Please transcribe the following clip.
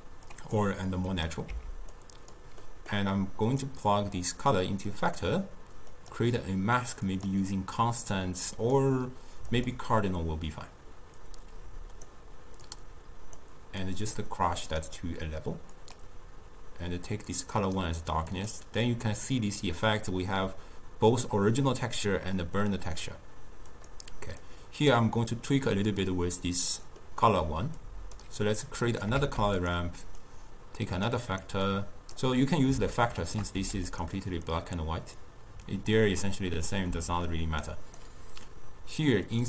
and more natural. And I'm going to plug this color into vector, create a mask, maybe using constants, or maybe cardinal will be fine. And just crush that to a level. And take this color one as darkness. Then you can see this effect. We have both original texture and the burned texture. Okay, here I'm going to tweak a little bit with this color one. So let's create another color ramp, take another factor. So you can use the factor since this is completely black and white. They're essentially the same, does not really matter. Here in